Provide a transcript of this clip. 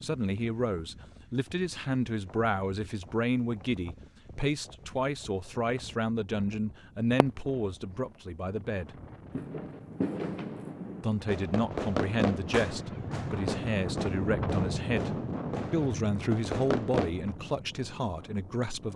Suddenly he arose, lifted his hand to his brow as if his brain were giddy, paced twice or thrice round the dungeon, and then paused abruptly by the bed. Dante did not comprehend the jest, but his hair stood erect on his head. Chills ran through his whole body and clutched his heart in a grasp of